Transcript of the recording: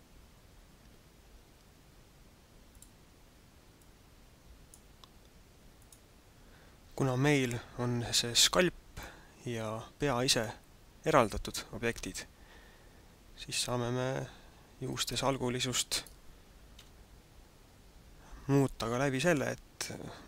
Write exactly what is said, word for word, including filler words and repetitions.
Kuna meil on see skalp ja pea ise eraldatud objektid, siis saame me juuste salgulisust muuta ka läbi selle, et